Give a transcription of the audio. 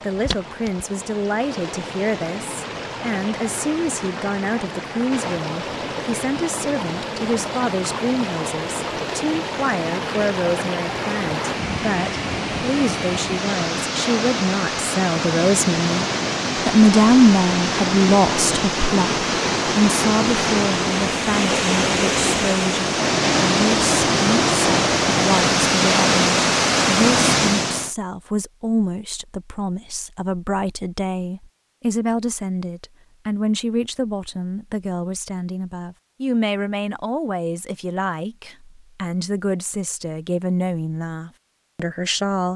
The little prince was delighted to hear this, and as soon as he had gone out of the queen's room, he sent a servant to his father's greenhouses to inquire for a rosemary plant, but, pleased though she was, she would not sell the rosemary. But Madame Lang had lost her pluck, and saw before her the phantom of its stranger. This in itself was almost the promise of a brighter day. Isabel descended, and when she reached the bottom, the girl was standing above. "You may remain always, if you like." And the good sister gave a knowing laugh under her shawl.